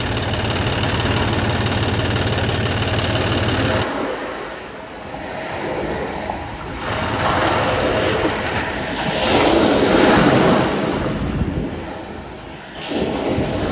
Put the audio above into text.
(no speech)